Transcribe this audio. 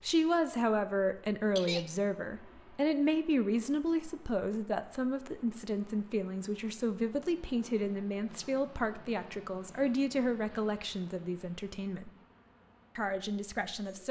She was, however, an early observer, and it may be reasonably supposed that some of the incidents and feelings which are so vividly painted in the Mansfield Park theatricals are due to her recollections of these entertainments. Courage and discretion of